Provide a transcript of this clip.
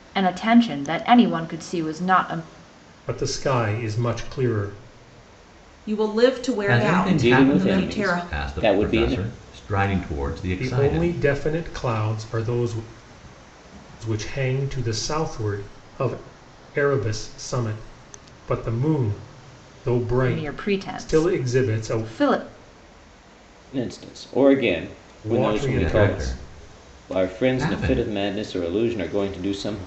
and attention that anyone could see was not But the sky is much clearer. You will live to wear it out. Asked the professor, striding towards the excited. The only definite clouds are those which hang to the southward of Erebus summit. But the moon, though bright, still exhibits a instance. Or again, when those who we talk, our friends in a fit of madness or illusion are going to do some